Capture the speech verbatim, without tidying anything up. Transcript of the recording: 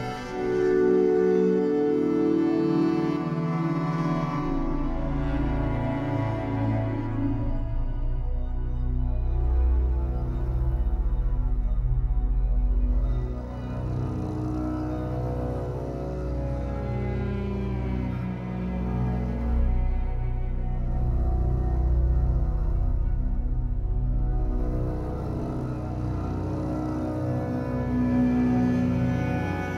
(no speech)